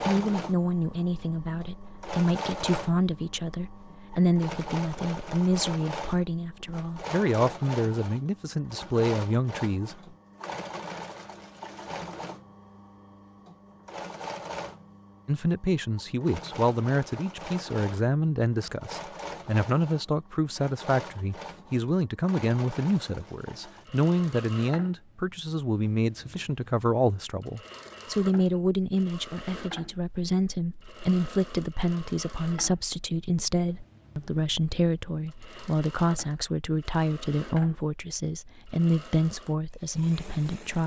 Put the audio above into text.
And even if no one knew anything about it, they might get too fond of each other, and then there could be nothing but the misery of parting after all. Very often there is a magnificent display of young trees. Infinite patience he waits while the merits of each piece are examined and discussed, and if none of his stock proves satisfactory, he is willing to come again with a new set of wares, knowing that in the end, purchases will be made sufficient to cover all his trouble. So they made a wooden image or effigy to represent him, and inflicted the penalties upon the substitute instead of the Russian territory, while the Cossacks were to retire to their own fortresses and live thenceforth as an independent tribe.